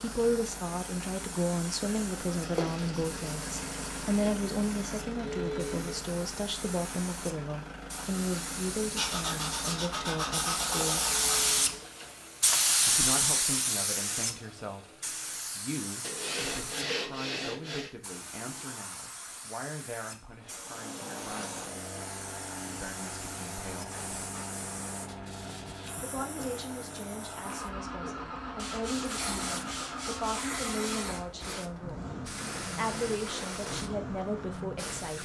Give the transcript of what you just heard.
He pulled the start and tried to go on, swimming with his other arm in both legs. And then it was only a second or two before his toes touched the bottom of the river, and he was able to stand and lift her at his tail. You could not help thinking of it and saying to yourself, you, crying so vindictively, answer now. Why are there unpunished crimes in your mind? The Baroness became pale. The conversation was changed as soon as possible, and early in the evening, the party from Milner Lodge returned home. Admiration that she had never before excited